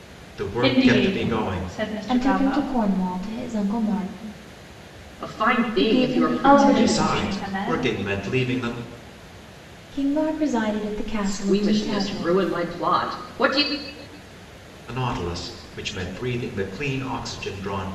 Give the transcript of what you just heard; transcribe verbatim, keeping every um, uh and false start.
The work kept me going. Said Mister And took him to Cornwall to his Uncle Martin. A fine thing if you are Besides, we're getting meant leaving them. King Lard resided at the castle. Squeamishness ruined my plot. What do you... A nautilus, which meant breathing the clean oxygen drawn